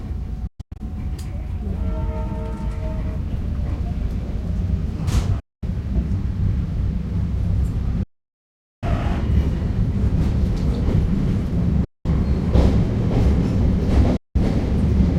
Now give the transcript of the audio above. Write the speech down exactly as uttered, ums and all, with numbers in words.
(no speech)